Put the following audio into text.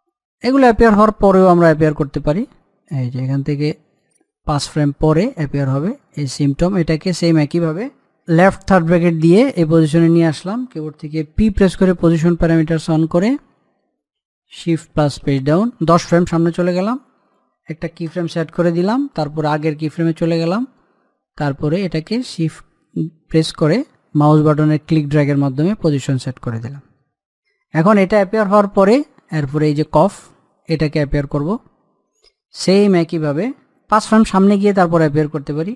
এগুলো অ্যাপিয়ার হওয়ার পরেও আমরা অ্যাপিয়ার করতে পারি। এই যে এখান থেকে 5 ফ্রেম পরে অ্যাপিয়ার হবে এই সিমটম। এটাকে সেম একইভাবে লেফট থার্ড ব্র্যাকেট দিয়ে এই পজিশনে নিয়ে আসলাম। কিবোর্ড থেকে পি প্রেস করে পজিশন প্যারামিটারস অন করে shift plus page down 10 frame সামনে চলে গেলাম, একটা কি ফ্রেম সেট করে দিলাম, তারপরে আগের কি ফ্রেমে চলে গেলাম, তারপরে এটাকে শিফট প্রেস করে মাউস বাটনের ক্লিক ড্র্যাগের মাধ্যমে পজিশন সেট করে দিলাম। এখন এটা অ্যাপিয়ার হওয়ার পরে এরপরে এই যে কফ এটাকে অ্যাপিয়ার করব। সেম একইভাবে 5 ফ্রেম সামনে গিয়ে তারপর অ্যাপিয়ার করতে পারি।